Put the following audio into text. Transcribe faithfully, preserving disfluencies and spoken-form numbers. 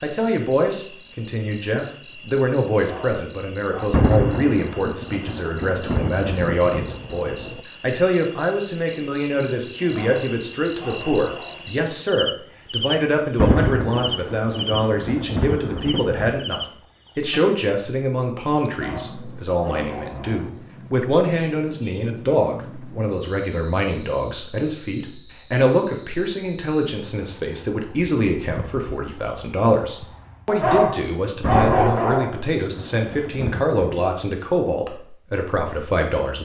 I tell you, boys, continued Jeff, there were no boys present, but in Mariposa all really important speeches are addressed to an imaginary audience of boys. I tell you, if I was to make a million out of this Q B, I'd give it straight to the poor. Yes, sir. Divide it up into a hundred lots of a thousand dollars each and give it to the people that hadn't nothing. It showed Jeff sitting among palm trees, as all mining men do, with one hand on his knee and a dog, one of those regular mining dogs, at his feet, and a look of piercing intelligence in his face that would easily account for forty thousand dollars. What he did do was to buy up enough early potatoes to send fifteen carload lots into Cobalt at a profit of five dollars